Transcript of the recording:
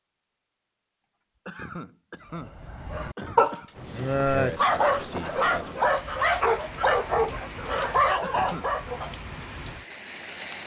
Evet.